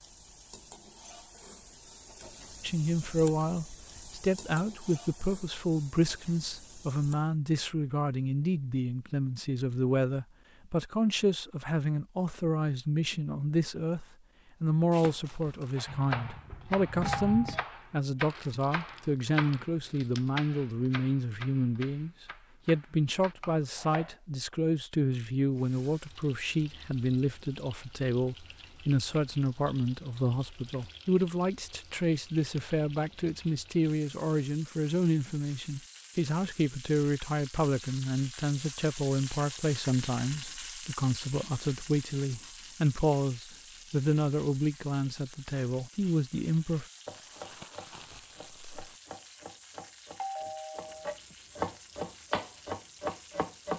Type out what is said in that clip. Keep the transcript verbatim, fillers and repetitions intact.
Him for a while, stepped out with the purposeful briskness of a man disregarding indeed the inclemencies of the weather, but conscious of having an authorized mission on this earth and the moral support of his kind, not accustomed, as the doctors are, to examine closely the mangled remains of human beings, yet been shocked by the sight disclosed to his view when a waterproof sheet had been lifted off a table in a certain apartment of the hospital. He would have liked to trace this affair back to its mysterious origin for his own information. He's housekeeper to a retired publican and attends a chapel in Park Place sometimes, the constable uttered weightily, and paused, with another oblique glance at the table. He was the imperfect